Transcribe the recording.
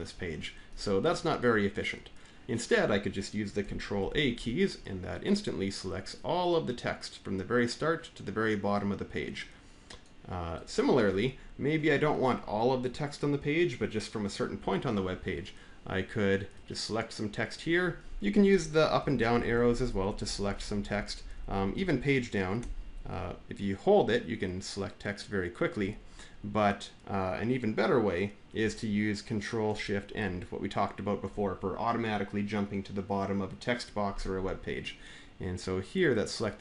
this page. So that's not very efficient. Instead, I could just use the Control-A keys, and that instantly selects all of the text from the very start to the very bottom of the page. Similarly, maybe I don't want all of the text on the page, but just from a certain point on the web page. I could just select some text here. You can use the up and down arrows as well to select some text, even page down. If you hold it, you can select text very quickly. But an even better way is to use Control-Shift-End, what we talked about before, for automatically jumping to the bottom of a text box or a web page. And so here, that select